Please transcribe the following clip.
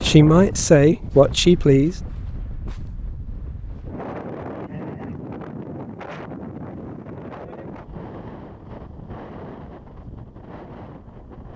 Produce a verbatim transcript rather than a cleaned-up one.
She might say what she pleased.